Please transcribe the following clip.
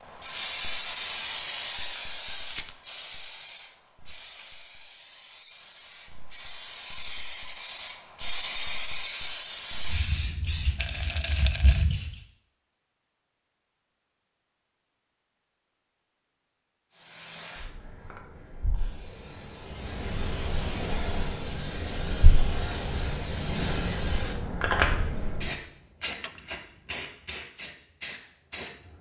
(no speech)